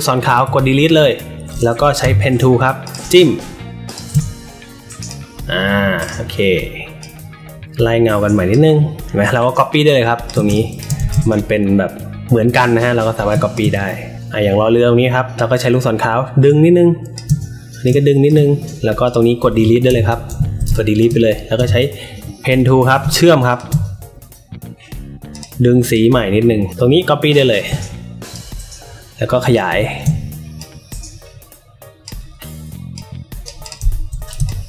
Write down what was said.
ศรขาวกด delete เลยแล้วก็ใช้ pen tool ครับจิ้มโอเคไล่เงากันใหม่นิดนึงเห็นไหมเราก็ copy ได้เลยครับตรงนี้มันเป็นแบบเหมือนกันนะฮะเราก็สามารถ copy ได้อย่างล้อเรือตรงนี้ครับเราก็ใช้ลูกศรขาวดึงนิดนึงอันนี้ก็ดึงนิดนึงแล้วก็ตรงนี้กด delete ได้เลยครับกด delete ไปเลยแล้วก็ใช้ pen tool ครับเชื่อมครับดึงสีใหม่นิดนึงตรงนี้ copy ได้เลยแล้วก็ขยาย